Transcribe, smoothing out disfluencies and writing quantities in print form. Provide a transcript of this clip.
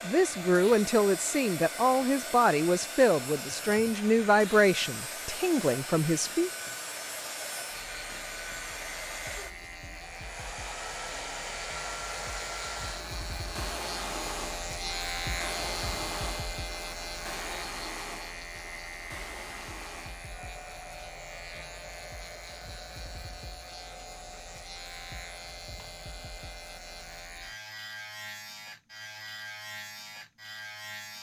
This grew until it seemed that all his body was filled with the strange new vibration, tingling from his feet.